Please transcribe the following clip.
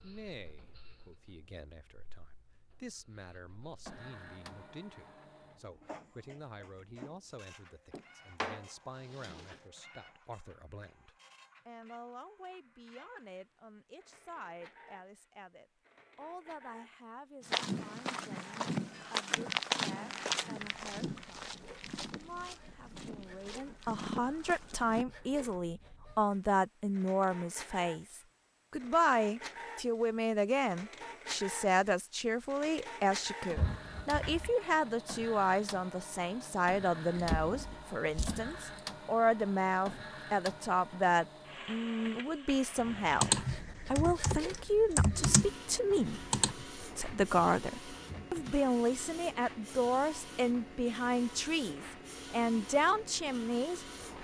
Nay, quoth he again after a time, this matter must need being looked into. So, quitting the high road, he also entered the thickets and began spying around after stout Arthur a Bland. And a long way beyond it, on each side, Alice added, all that I have is a fine journey, a good cat, and a haircut. Might have been written 100 times easily on that enormous face. Goodbye, till we meet again, she said as cheerfully as she could. Now, if you had the two eyes on the same side of the nose, for instance, or the mouth at the top, that would be some help. I will thank you not to speak to me, said the gardener. I've been listening at doors and behind trees, and down chimneys,